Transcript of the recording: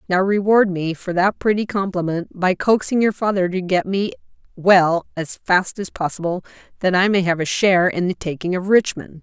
Now reward me for that pretty compliment by coaxing your father to get me well as fast as possible, that I may have a share in the taking of Richmond."